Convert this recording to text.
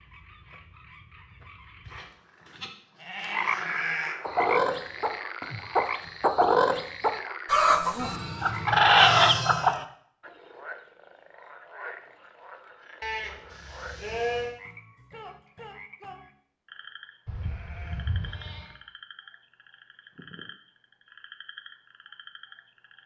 (no speech)